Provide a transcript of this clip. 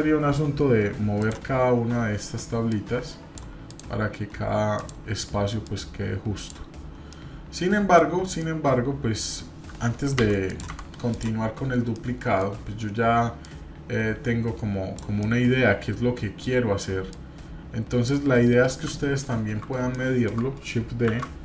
Sería un asunto de mover cada una de estas tablitas para que cada espacio pues quede justo. Sin embargo, pues antes de continuar con el duplicado, pues yo ya tengo como una idea qué es lo que quiero hacer. Entonces la idea es que ustedes también puedan medirlo. Shift D